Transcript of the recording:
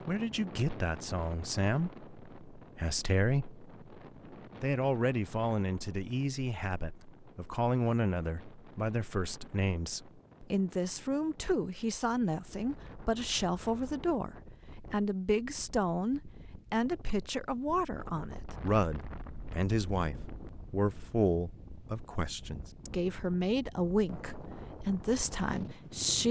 Where did you get that song, Sam? Asked Terry. They had already fallen into the easy habit of calling one another by their first names. In this room, too, he saw nothing but a shelf over the door, and a big stone, and a pitcher of water on it. Rudd and his wife were full of questions. Gave her maid a wink, and this time she